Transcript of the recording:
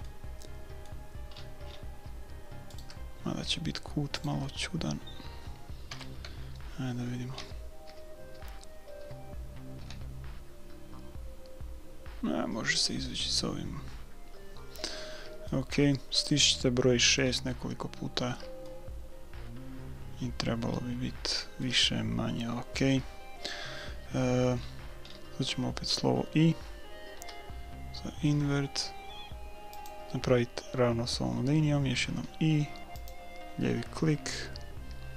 Mada će biti kut malo čudan. Ajde da vidimo. Može se izvući s ovim. Ok, stišćete broj 6 nekoliko puta. I trebalo bi biti više manje ok. Sad ćemo opet slovo i. Za invert. Napraviti ravno s ovom linijom. Još jednom i. Lijevi klik.